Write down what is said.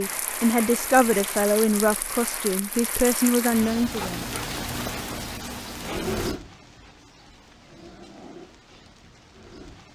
and had discovered a fellow in rough costume whose person was unknown to them.